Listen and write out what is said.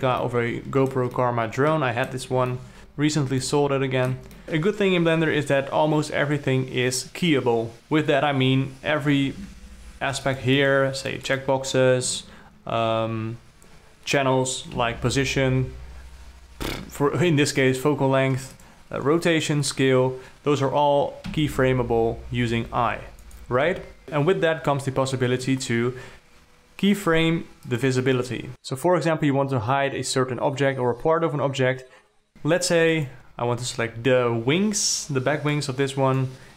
Got over a GoPro Karma drone. I had this one, recently sold it again. A good thing in Blender is that almost everything is keyable. With that I mean every aspect here, say checkboxes, channels like position, for in this case focal length, rotation, scale, those are all keyframeable using I, right? And with that comes the possibility to keyframe the visibility. So for example, you want to hide a certain object or a part of an object. Let's say I want to select the wings, the back wings of this one,